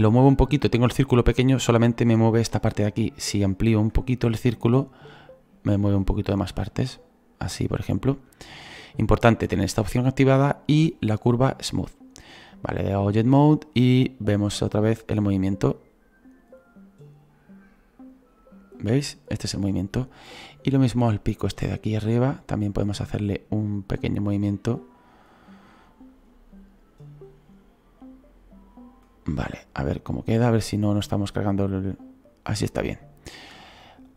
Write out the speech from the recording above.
lo muevo un poquito, tengo el círculo pequeño, solamente me mueve esta parte de aquí. Si amplío un poquito el círculo, me mueve un poquito de más partes. Así, por ejemplo. Importante tener esta opción activada y la curva Smooth. Vale, le hago Jet Mode y vemos otra vez el movimiento. ¿Veis? Este es el movimiento. Y lo mismo al pico este de aquí arriba. También podemos hacerle un pequeño movimiento. Vale, a ver cómo queda. A ver si no estamos cargando. Así está bien.